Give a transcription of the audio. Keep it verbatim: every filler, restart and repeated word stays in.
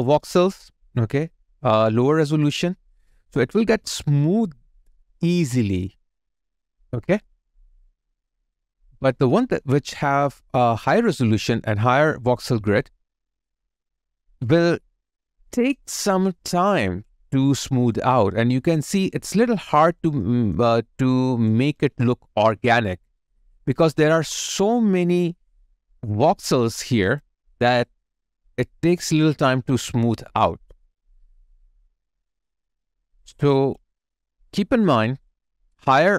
voxels, okay, uh, lower resolution. So it will get smooth easily, okay. But the one that which have a high resolution and higher voxel grid will take some time to smooth out, and you can see it's a little hard to uh, to make it look organic because there are so many voxels here that it takes a little time to smooth out. So keep in mind, higher